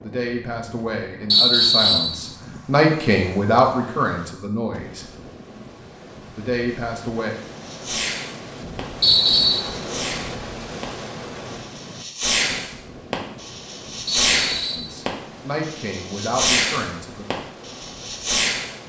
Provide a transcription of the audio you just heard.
The day passed away in utter silence. Night came without recurrence of the noise. The day passed away. Night came without recurrence of the